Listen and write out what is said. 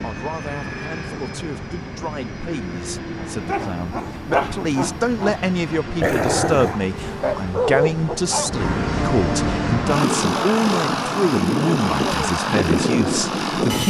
I'd rather have a handful or two of good dried peas, said the clown. But please, don't let any of your people disturb me. I'm going to sleep in court and dancing all night through in the moonlight as is Fairy's use.